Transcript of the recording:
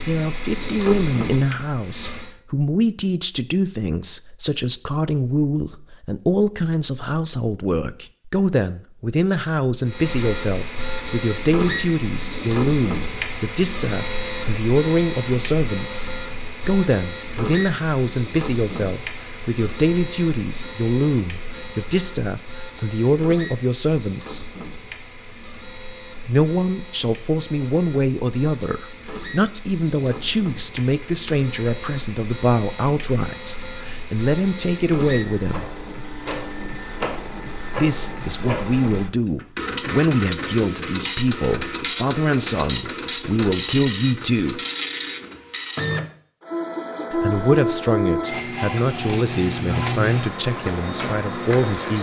There are 50 women in the house whom we teach to do things such as carding wool and all kinds of household work. Go then within the house and busy yourself with your daily duties, your loom, your distaff, and the ordering of your servants. Go then within the house and busy yourself with your daily duties, your loom, your distaff, and the ordering of your servants. No one shall force me one way or the other, not even though I choose to make the stranger a present of the bough outright, and let him take it away with him. This is what we will do. When we have killed these people, father and son, we will kill you too. And would have strung it, had not Ulysses made a sign to check him in spite of all his